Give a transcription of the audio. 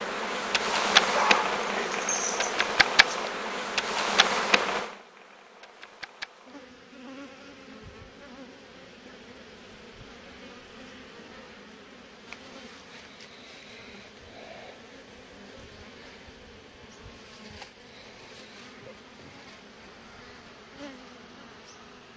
(no speech)